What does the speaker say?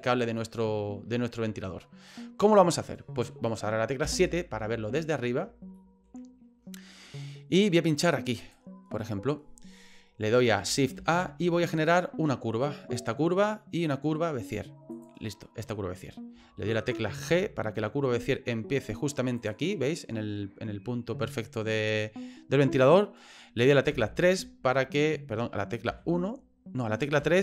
cable de nuestro ventilador. ¿Cómo lo vamos a hacer? Pues vamos a dar a la tecla 7 para verlo desde arriba. Y voy a pinchar aquí, por ejemplo. Le doy a Shift A y voy a generar una curva. Esta curva y una curva Bezier. Listo, esta curva Bezier. Le doy la tecla G para que la curva Bezier empiece justamente aquí, ¿veis? En el punto perfecto del ventilador. Le doy a la tecla 3 para que... Perdón, a la tecla 1... No, a la tecla 3